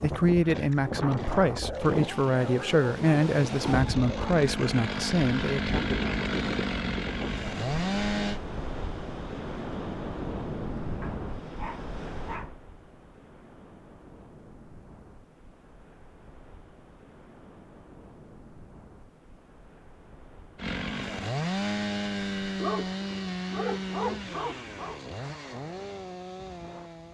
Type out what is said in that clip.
They created a maximum price for each variety of sugar, and as this maximum price was not the same, they attacked it.